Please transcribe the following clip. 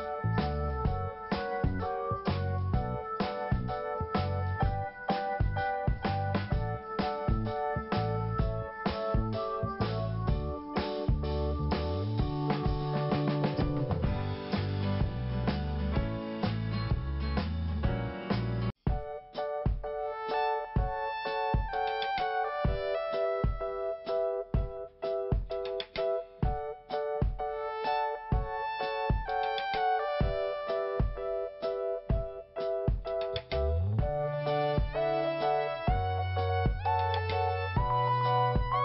(no speech)